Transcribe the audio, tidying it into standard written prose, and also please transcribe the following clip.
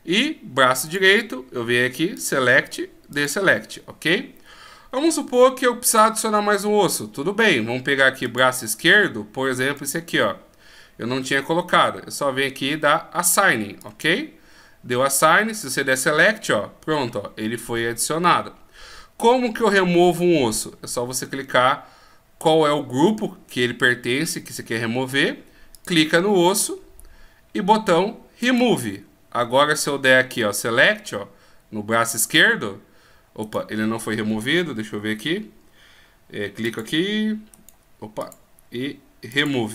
E braço direito, eu venho aqui, Select, Deselect, ok? Vamos supor que eu precisar adicionar mais um osso. Tudo bem, vamos pegar aqui braço esquerdo, por exemplo, esse aqui, ó. Eu não tinha colocado, eu só venho aqui e dar Assigning, ok? Deu Assign, se você der Select, ó, pronto, ó, ele foi adicionado. Como que eu removo um osso? É só você clicar qual é o grupo que ele pertence, que você quer remover. Clica no osso e botão Remove. Agora se eu der aqui, ó, Select, ó, no braço esquerdo, opa, ele não foi removido, deixa eu ver aqui. Clico aqui, opa, e Remove.